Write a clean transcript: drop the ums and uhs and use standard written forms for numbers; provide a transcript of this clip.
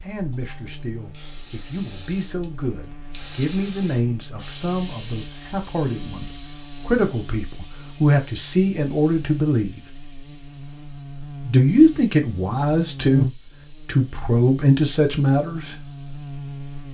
And, Mr. Steele, if you will be so good, give me the names of some of those half-hearted ones, critical people who have to see in order to believe. Do you think it wise to probe into such matters?